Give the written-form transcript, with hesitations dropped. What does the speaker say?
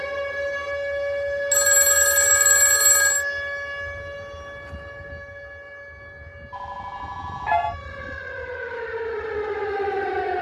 (no speech)